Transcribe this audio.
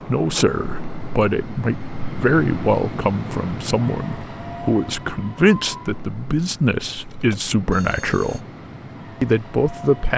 No, sir, but it might very well come from someone who is convinced that the business is supernatural. That both the